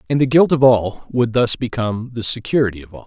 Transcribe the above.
And the guilt of all would thus become the security of all.